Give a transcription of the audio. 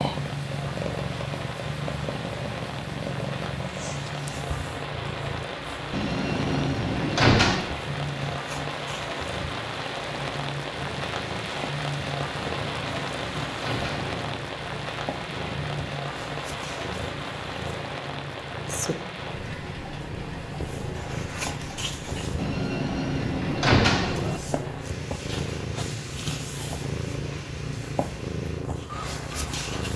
(no speech)